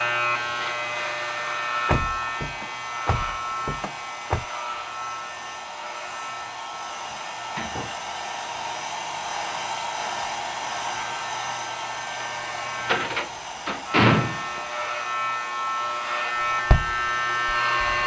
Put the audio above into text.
(no speech)